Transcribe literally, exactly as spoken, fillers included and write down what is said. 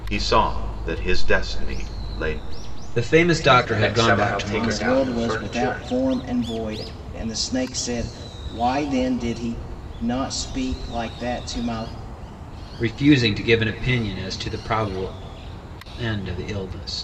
He saw that his destiny lay. The famous doctor had gone back to Mars. The world was without form and void, and the snake said, "Why then did he not speak like that to my..." refusing to give an opinion as to the probable end of the illness.